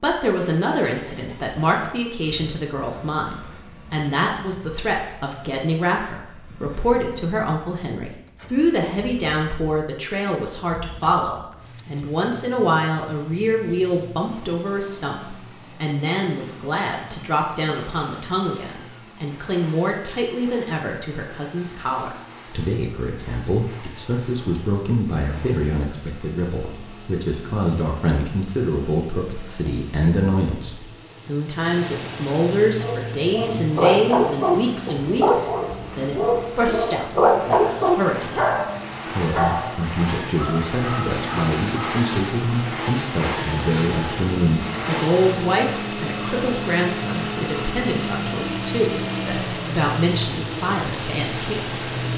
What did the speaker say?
But there was another incident that marked the occasion to the girl's mind, and that was the threat of Gedney Raffer, reported to her Uncle Henry. Through the heavy downpour, the trail was hard to follow, and once in a while a rear wheel bumped over a stump, and Nan was glad to drop down upon the tongue again and cling more tightly than ever to her cousin's collar. Today, for example, the surface was broken by a very unexpected ripple, which has caused our friend considerable perplexity and annoyance. Sometimes it smolders for days and days and weeks, then it bursts out like a hurricane. Well, you get to a sense that's why we could consider him himself in the very afternoon. His old wife and a crippled grandson were dependent on him too, he said, without mentioning fire to Aunt Kate.